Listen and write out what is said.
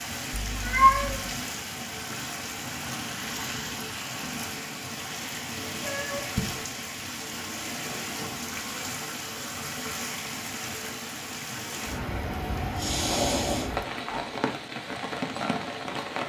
(no speech)